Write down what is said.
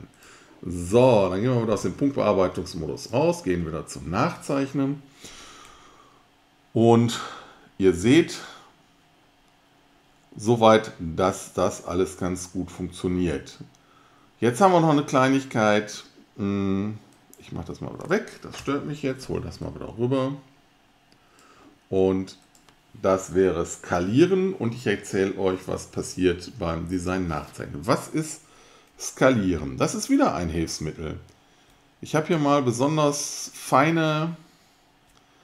So, dann gehen wir wieder aus dem Punktbearbeitungsmodus raus, gehen wieder zum Nachzeichnen. Und ihr seht soweit, dass das alles ganz gut funktioniert. Jetzt haben wir noch eine Kleinigkeit. Ich mache das mal wieder weg, das stört mich jetzt, hole das mal wieder rüber. Und das wäre Skalieren und ich erzähle euch, was passiert beim Design nachzeichnen. Was ist Skalieren? Das ist wieder ein Hilfsmittel. Ich habe hier mal besonders feine